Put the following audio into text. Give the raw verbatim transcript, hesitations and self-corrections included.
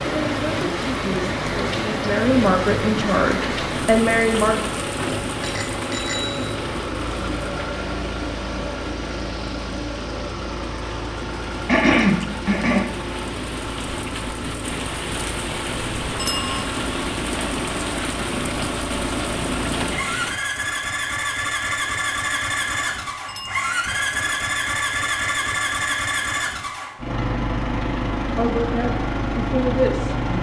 Mary Margaret in charge. And Mary Margaret. Oh, look at, look at this.